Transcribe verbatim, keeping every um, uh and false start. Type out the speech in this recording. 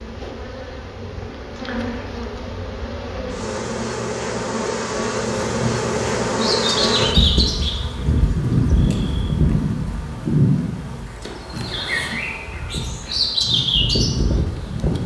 (no speech)